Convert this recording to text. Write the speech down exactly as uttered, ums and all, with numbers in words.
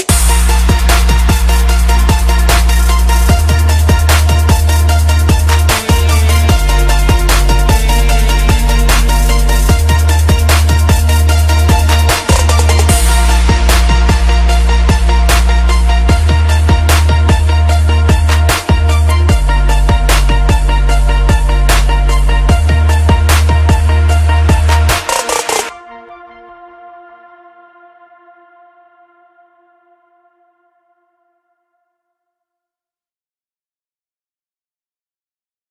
(no speech)